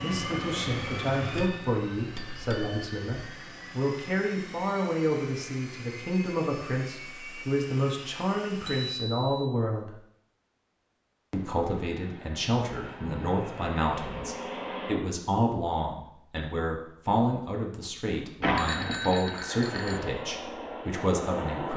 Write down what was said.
This little ship which I have built for you," said Landslinna, "will carry you far away over the sea to the kingdom of a prince who is the most charming prince in all the world." Cultivated and sheltered from the north by mountains, it was oblong, and where falling out of the straight line followed the circular ditch, which was of an